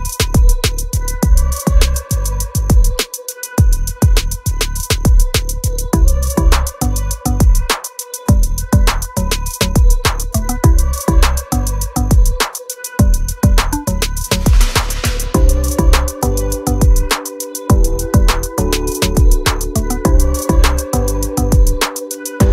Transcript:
(no speech)